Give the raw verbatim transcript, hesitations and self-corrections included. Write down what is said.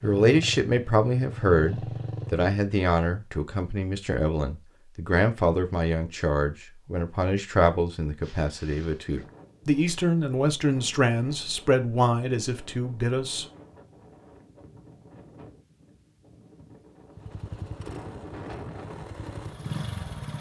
Your ladyship may probably have heard that I had the honour to accompany Mister Evelyn, the grandfather of my young charge, when upon his travels in the capacity of a tutor. The eastern and western strands spread wide as if to bid us